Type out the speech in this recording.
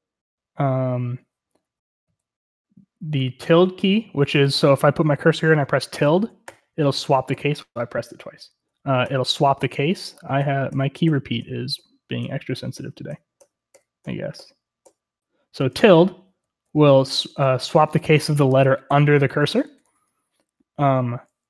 the tilde key, which is, so if I put my cursor here and I press tilde, it'll swap the case. I pressed it twice. It'll swap the case. I have my key repeat is being extra sensitive today, I guess. So tilde will swap the case of the letter under the cursor.